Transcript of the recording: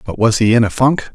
But was he in a funk?